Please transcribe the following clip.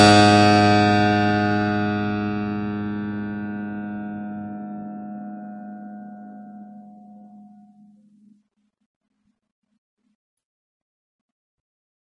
(no speech)